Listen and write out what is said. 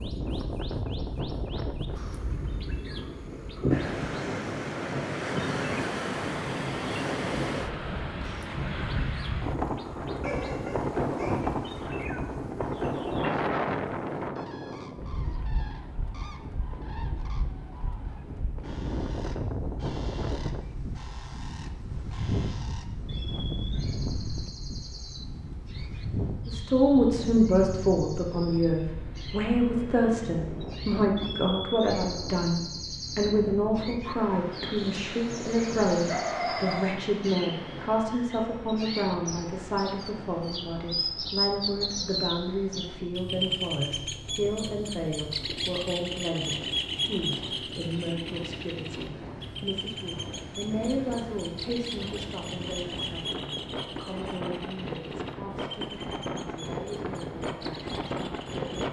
The storm would soon burst forth upon the earth. Where was Thurston? My God, what have I done? And with an awful cry, between a shriek and a groan, the wretched Ned cast himself upon the ground by the side of the fallen body. Landward, the boundaries of field and forest, hill and vale, were all blended, fused in murky obscurity. Mrs. Wood and Mary Razoul hastened to stop and wait for her. Commodore Hendricks passed through the